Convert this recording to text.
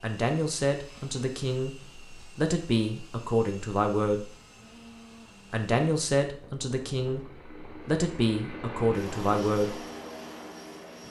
And Daniel said unto the king, Let it be according to thy word. And Daniel said unto the king, Let it be according to thy word.